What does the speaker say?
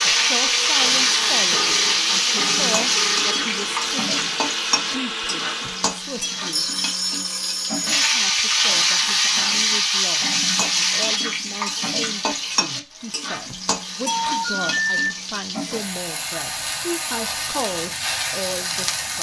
short silence followed as he saw that he was killing deeply, swiftly. He had to say that his army was lost and all his might aimed at him, he said. Would to God I could find some more bread. Who has caused all this trouble?